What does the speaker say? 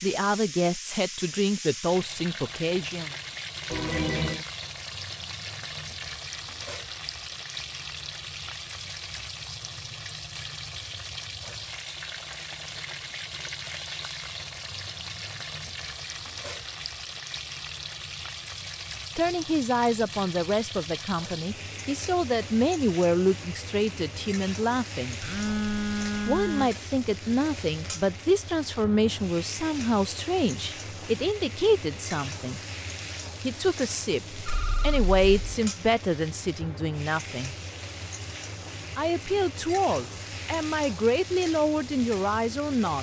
The other guests had to drink the toasting Caucasian. Turning his eyes upon the rest of the company, he saw that many were looking straight at him and laughing. One might think it nothing, but this transformation was somehow strange. It indicated something. He took a sip. Anyway, it seemed better than sitting doing nothing. "I appeal to all. Am I greatly lowered in your eyes or not?"